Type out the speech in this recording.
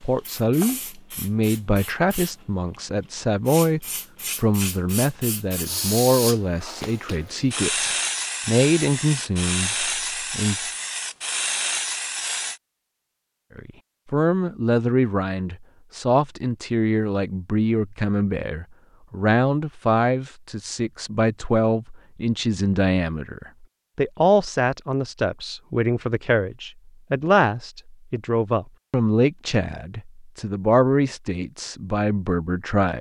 Port Salut, made by Trappist monks at Savoy from their method that is more or less a trade secret. Made and consumed in firm, leathery rind, soft interior like Brie or Camembert, round 5 to 6 by 12 inches in diameter. They all sat on the steps, waiting for the carriage. At last, it drove up. From Lake Chad to the Barbary States by Berber tribe.